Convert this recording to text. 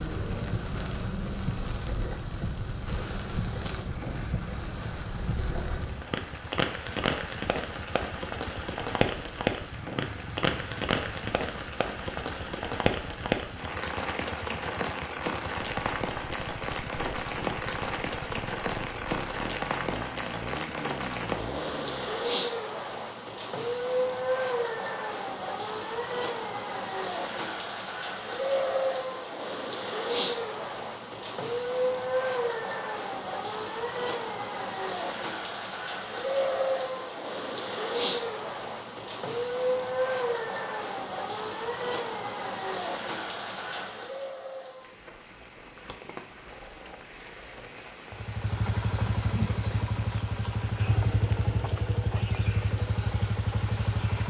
(no speech)